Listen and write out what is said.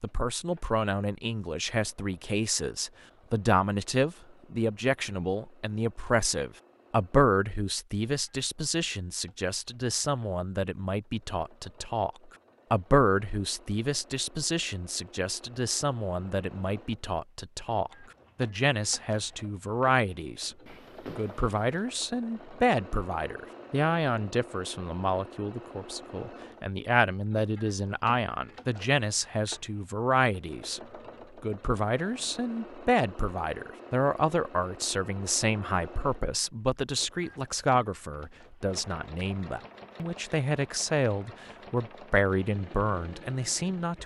The personal pronoun in English has three cases: the dominative, the objectionable, and the oppressive. A bird whose thievish disposition suggested to someone that it might be taught to talk. A bird whose thievish disposition suggested to someone that it might be taught to talk. The genus has two varieties: good providers and bad providers. The ion differs from the molecule, the corpuscle, and the atom in that it is an ion. The genus has two varieties: good providers and bad providers. There are other arts serving the same high purpose, but the discreet lexicographer does not name them. In which they had excelled were buried and burned, and they seem not